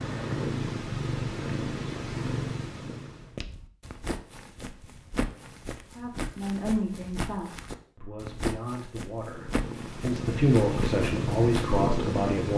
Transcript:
Mein erniedrigend war. Was beyond the water. Hence the funeral procession always crossed a body of water.